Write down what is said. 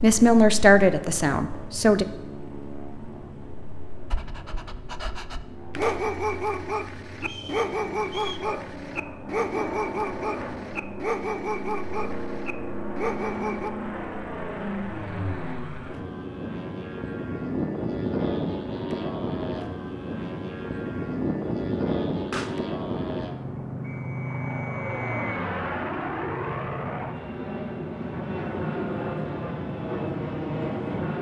Miss Milner started at the sound. So did...